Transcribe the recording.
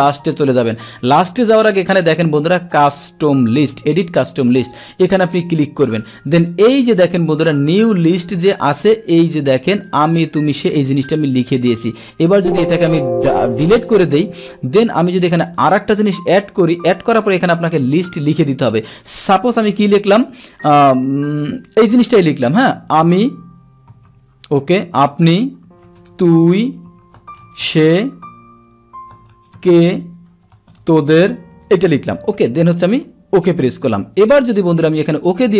লাস্টে চলে যাবেন। লাস্টে যাওয়ার আগে এখানে দেখেন বন্ধুরা custom list, edit custom list, এখানে আপনি ক্লিক করবেন। দেন এই যে দেখেন বন্ধুরা নিউ লিস্ট যে আছে, এই যে দেখেন আমি তুমি সে, এই জিনিসটা আমি লিখে দিয়েছি। এবার যদি এটাকে আমি ডিলিট করে দেই, দেন আমি যদি এখানে আর একটা জিনিস অ্যাড করি, অ্যাড করার পরে এখানে আপনাকে লিস্ট লিখে দিতে হবে। সাপোজ আমি কি লিখলাম, এই জিনিসটাই লিখলাম, হ্যাঁ, আমি, ওকে, আপনি, তুই, সে, কে, তোদের, এটা লিখলাম, ওকে। দেন হচ্ছে আমি ওকে প্রেস করলাম। এবার যদি বন্ধুরা আমি এখানে ওকে দিয়ে